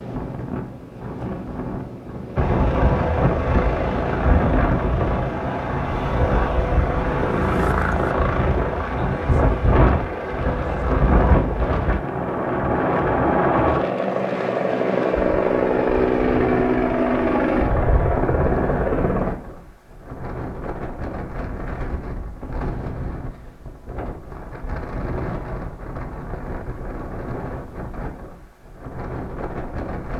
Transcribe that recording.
(no speech)